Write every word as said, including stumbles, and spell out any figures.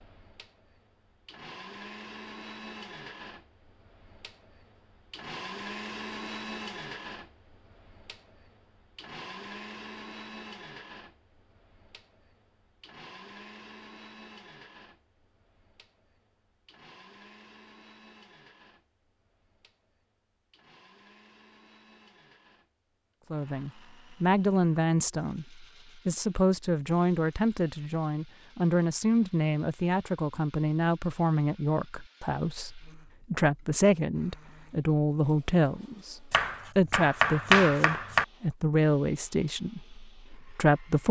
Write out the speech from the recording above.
Clothing. Magdalene Vanstone is supposed to have joined or attempted to join under an assumed name a theatrical company now performing at York House, Trap the Second at all the hotels, Trap the Third at the railway station, Trap the